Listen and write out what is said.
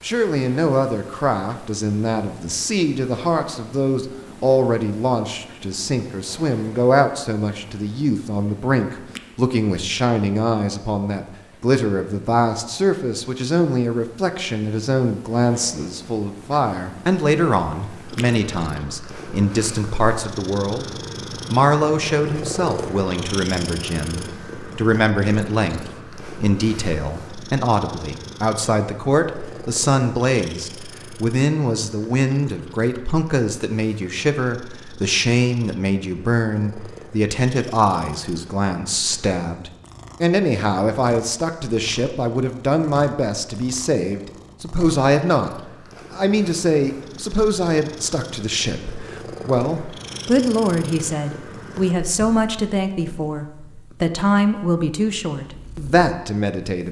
Surely in no other craft, as in that of the sea, do the hearts of those already launched to sink or swim go out so much to the youth on the brink, looking with shining eyes upon that glitter of the vast surface which is only a reflection of his own glances full of fire. And later on, many times, in distant parts of the world, Marlowe showed himself willing to remember Jim, to remember him at length, in detail, and audibly. Outside the court, the sun blazed. Within was the wind of great punkas that made you shiver, the shame that made you burn, the attentive eyes whose glance stabbed. And anyhow, if I had stuck to the ship, I would have done my best to be saved. Suppose I had not. I mean to say, suppose I had stuck to the ship. Well? Good Lord, he said, we have so much to thank thee for. The time will be too short. That to meditate